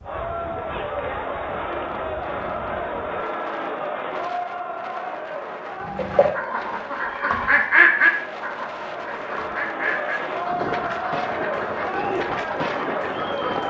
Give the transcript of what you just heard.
(no speech)